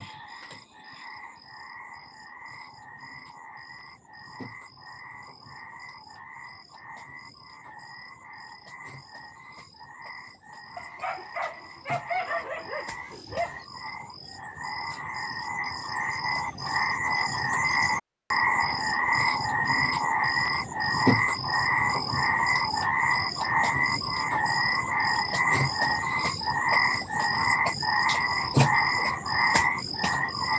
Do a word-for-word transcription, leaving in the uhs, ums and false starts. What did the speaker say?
(no speech)